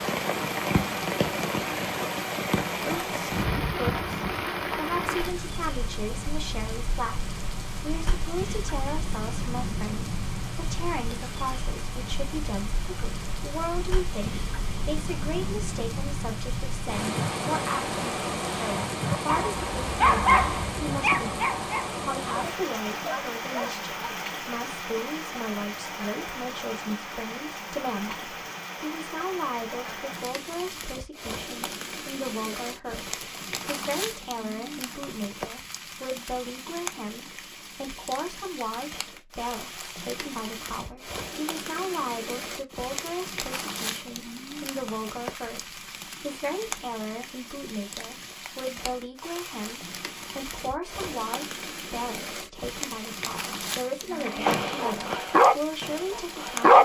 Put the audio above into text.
Perhaps even to cabbages and the sherry flat. We are supposed to tear ourselves from our friends, but tearing is a process which should be done quickly. The world, we think, makes a great mistake on the subject of saying or acting. The thought is that we must be on out of the way for further mischief. My spoons, my wife's throat, my children's brains demand that. He was now liable to the vulgarest persecution and the vulgar hurt. His very tailor and bootmaker would beleaguer him and course on large bailiffs taken by the collar. He was now liable to the vulgarest persecution and the vulgar hurt. His very tailor and bootmaker would beleaguer him and course on large bailiffs taken by the collar. There is another day, who will surely take account